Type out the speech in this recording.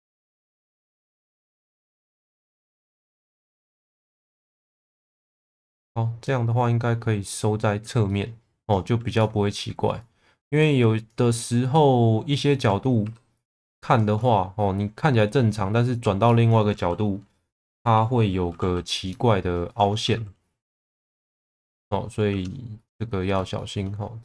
好，这样的话应该可以收在侧面哦，就比较不会奇怪。因为有的时候一些角度看的话，哦，你看起来正常，但是转到另外一个角度，它会有个奇怪的凹陷。哦，所以这个要小心哦。